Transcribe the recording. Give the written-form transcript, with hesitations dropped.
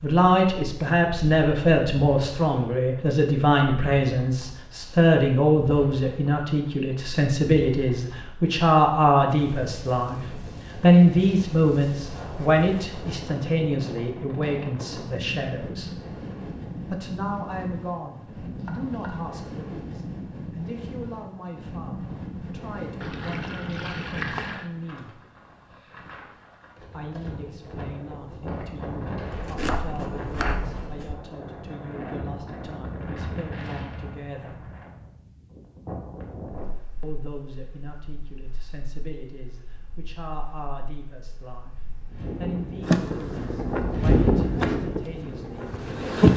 Light is perhaps never felt more strongly than the divine presence, stirring all those inarticulate sensibilities which are our deepest life, than in these moments when it instantaneously awakens the shadows. But now I am gone, do not ask the least, and if you love my frown, try to prevent anyone from seeing me. I need explain nothing to you after the words I uttered to you the last time we spoke long together. All those inarticulate sensibilities which are our deepest life, and in these moments when it instantaneously